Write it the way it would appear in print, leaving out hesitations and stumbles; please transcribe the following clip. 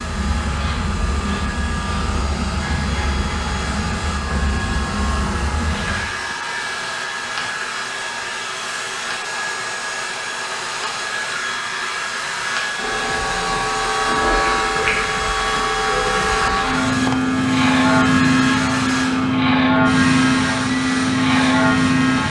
(no speech)